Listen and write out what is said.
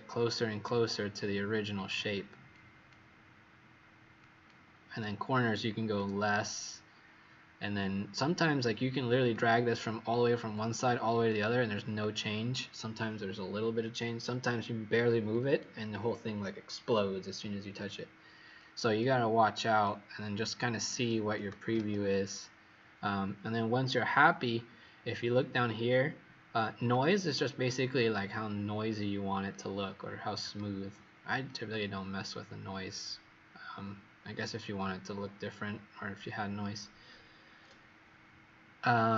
closer and closer to the original shape. And then corners you can go less, and then sometimes like you can literally drag this from all the way from one side all the way to the other and there's no change. Sometimes there's a little bit of change. Sometimes you barely move it and the whole thing like explodes as soon as you touch it. So you gotta watch out and then just kind of see what your preview is. And then once you're happy, if you look down here, noise is just basically like how noisy you want it to look or how smooth. I typically don't mess with the noise. I guess if you want it to look different or if you had noise.